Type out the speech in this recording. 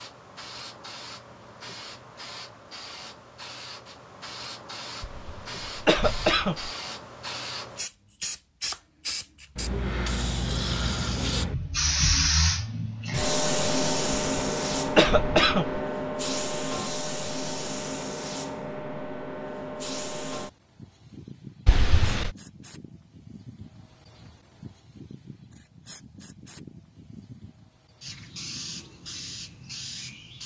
(no speech)